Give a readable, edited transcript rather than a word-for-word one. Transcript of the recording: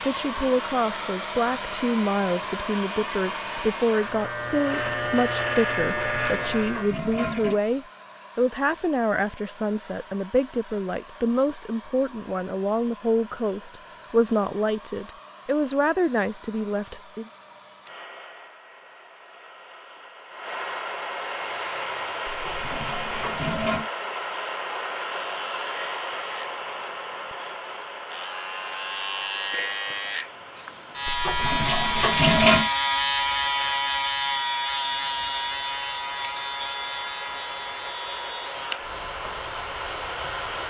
which you pull across those black 2 miles between the Dipper before it got so much thicker that she would lose her way? It was half an hour after sunset, and the Big Dipper light, the most important one along the whole coast, was not lighted. It was rather nice to be left